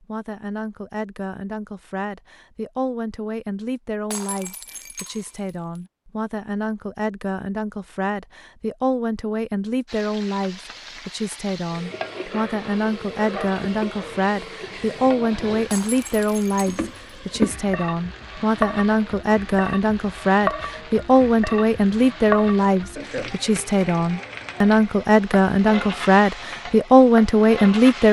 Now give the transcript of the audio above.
Mother and Uncle Edgar and Uncle Fred, they all went away and lived their own lives, but she stayed on. Mother and Uncle Edgar and Uncle Fred, they all went away and lived their own lives, but she stayed on. Mother and Uncle Edgar and Uncle Fred, they all went away and lived their own lives, but she stayed on. Mother and Uncle Edgar and Uncle Fred, they all went away and lived their own lives, but she stayed on. And Uncle Edgar and Uncle Fred, they all went away and lived their